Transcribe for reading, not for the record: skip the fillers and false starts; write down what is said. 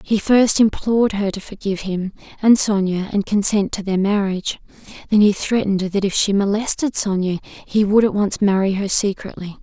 He first implored her to forgive him and Sonia and consent to their marriage. Then he threatened that if she molested Sonia, he would at once marry her secretly.